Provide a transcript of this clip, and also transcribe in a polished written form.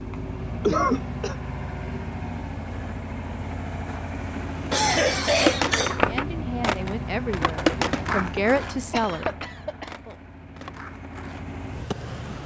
Hand in hand they went everywhere, from garret to cellar.